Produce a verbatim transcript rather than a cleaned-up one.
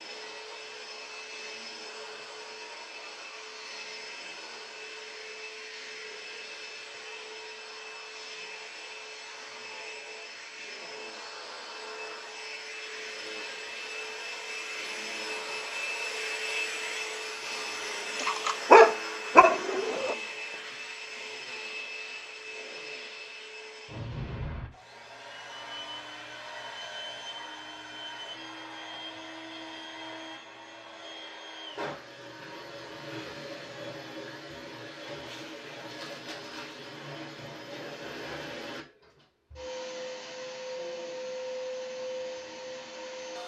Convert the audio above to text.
(no speech)